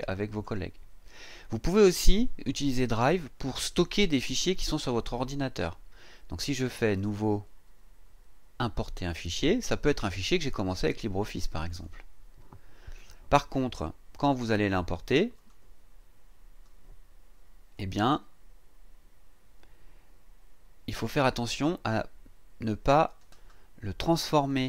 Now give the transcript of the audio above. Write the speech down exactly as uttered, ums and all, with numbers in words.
avec vos collègues. Vous pouvez aussi utiliser Drive pour stocker des fichiers qui sont sur votre ordinateur. Donc si je fais nouveau, importer un fichier, ça peut être un fichier que j'ai commencé avec LibreOffice par exemple. Par contre, quand vous allez l'importer, eh bien, il faut faire attention à ne pas le transformer